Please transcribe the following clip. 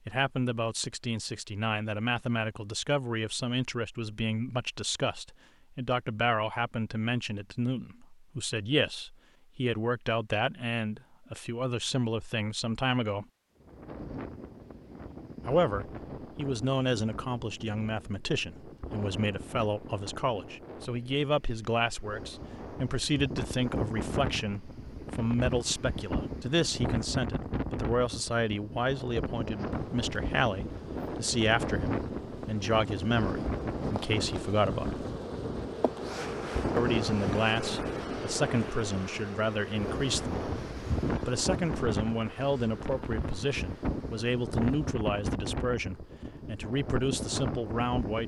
It happened about 1669 that a mathematical discovery of some interest was being much discussed, and Dr. Barrow happened to mention it to Newton, who said yes, he had worked out that and a few other similar things some time ago. However, he was known as an accomplished young mathematician and was made a fellow of his college, so he gave up his glassworks and proceeded to think of reflection from metal specula. To this he consented, but the Royal Society wisely appointed Mr. Halley to see after him and jog his memory in case he forgot about it. In the glass, a second prism should rather increase them. But a second prism, when held in appropriate position, was able to neutralize the dispersion and to reproduce the simple round white